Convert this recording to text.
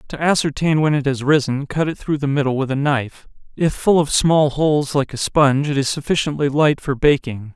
To ascertain when it has risen, cut it through the middle with a knife. If full of small holes like a sponge, it is sufficiently light for baking.